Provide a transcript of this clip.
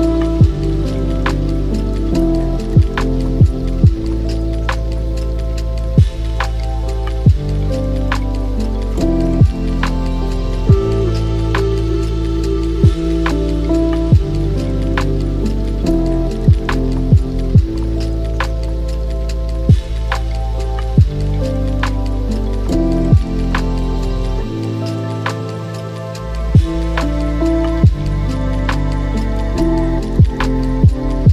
(no speech)